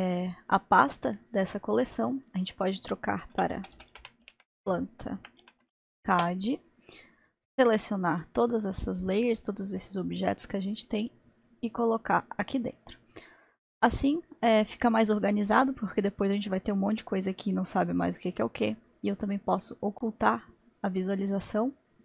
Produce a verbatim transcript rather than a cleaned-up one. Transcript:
é, a pasta dessa coleção. A gente pode trocar para planta C A D, selecionar todas essas layers, todos esses objetos que a gente tem e colocar aqui dentro. Assim é, fica mais organizado, porque depois a gente vai ter um monte de coisa aqui e não sabe mais o que, que é o que. E eu também posso ocultar a visualização